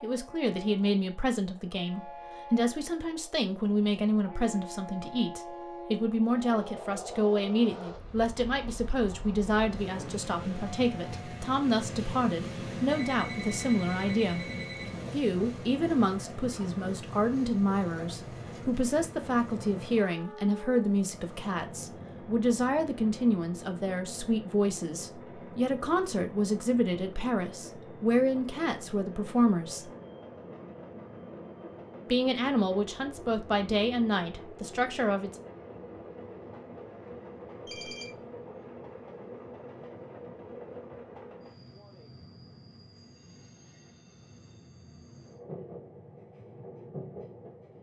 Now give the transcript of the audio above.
It was clear that he had made me a present of the game, and as we sometimes think when we make anyone a present of something to eat, it would be more delicate for us to go away immediately, lest it might be supposed we desired to be asked to stop and partake of it. Tom thus departed, no doubt with a similar idea. Few, even amongst Pussy's most ardent admirers, who possess the faculty of hearing and have heard the music of cats, would desire the continuance of their sweet voices. Yet a concert was exhibited at Paris, wherein cats were the performers. Being an animal which hunts both by day and night, the structure of its